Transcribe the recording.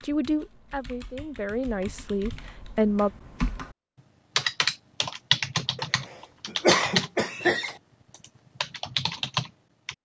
She would do everything very nicely, and